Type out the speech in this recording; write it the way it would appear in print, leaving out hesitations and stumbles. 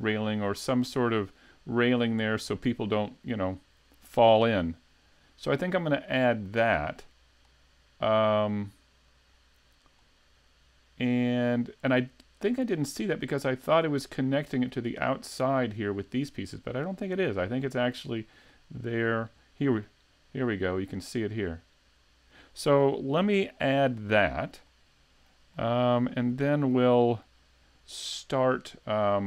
railing or some sort of railing there so people don't, you know, fall in. So I think I'm going to add that. And I think I didn't see that because I thought it was connecting it to the outside here with these pieces, but I don't think it is. I think it's actually there. Here we go. You can see it here. So let me add that, and then we'll start